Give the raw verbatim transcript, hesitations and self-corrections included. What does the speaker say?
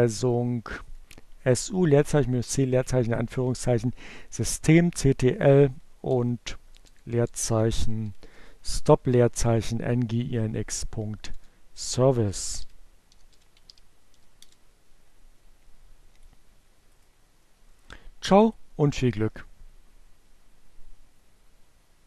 S U, Leerzeichen minus C, Leerzeichen, Anführungszeichen, System, C T L und Leerzeichen, Stop, Leerzeichen, N G I N X.Service. Ciao und viel Glück!